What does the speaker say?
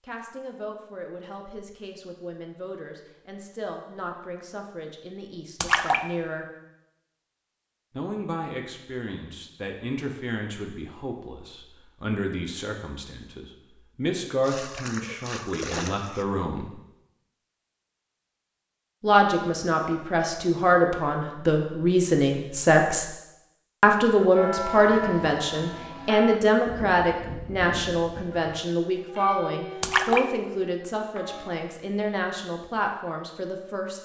Casting a vote for it would help his case with women voters and still not bring suffrage in the East a step nearer. Knowing by experience that interference would be hopeless under these circumstances, Miss Garth turned sharply and left the room. Logic must not be pressed too hard upon the reasoning sex. After the Women's Party convention and the Democratic National Convention the week following, both included suffrage planks in their national platforms for the first